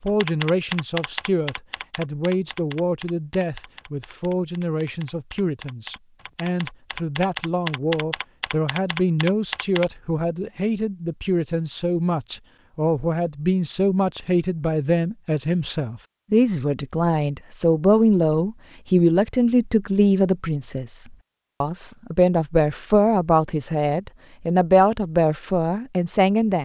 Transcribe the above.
4 generations of Stuart had waged the war to the death with 4 generations of Puritans, and through that long war there had been no Stuart who had hated the Puritans so much, or who had been so much hated by them as himself. These were declined, so bowing low, he reluctantly took leave of the princess. A band of bear fur about his head, and a belt of bear fur, and sang and danced.